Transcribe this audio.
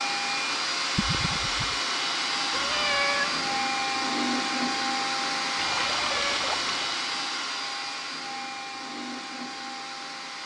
(no speech)